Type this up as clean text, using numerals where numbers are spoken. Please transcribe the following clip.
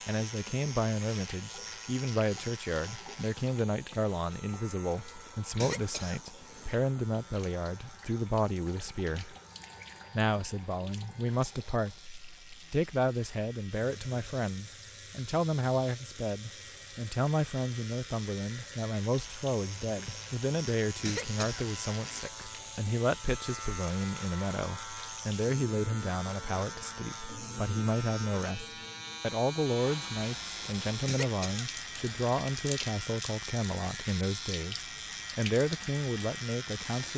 And as they came by an hermitage, even by a churchyard, there came the knight Garlon invisible, and smote this knight, Perin de Montbeliard, through the body with a spear. Now, said Balin, we must depart. Take thou this head and bear it to my friends, and tell them how I have sped, and tell my friends in Northumberland that my most foe is dead. Within a day or two King Arthur was somewhat sick, and he let pitch his pavilion in a meadow, and there he laid him down on a pallet to sleep, but he might have no rest. That all the lords, knights, and gentlemen of arms should draw unto a castle called Camelot in those days, and there the king would let make a council